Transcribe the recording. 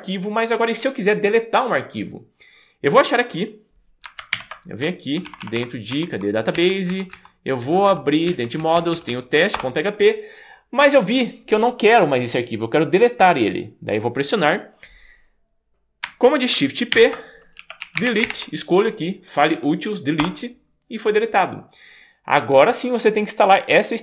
arquivo, mas agora e se eu quiser deletar um arquivo? Eu vou achar aqui, eu venho aqui dentro de, cadê database, eu vou abrir dentro de models, tem o teste.php, mas eu vi que eu não quero mais esse arquivo, eu quero deletar ele. Daí eu vou pressionar, Command Shift P, delete, escolho aqui, file utils, delete, e foi deletado. Agora sim você tem que instalar essa